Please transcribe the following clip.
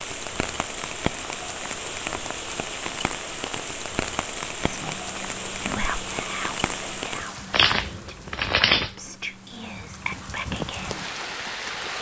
Throughout the house and down the street, to ears and back again.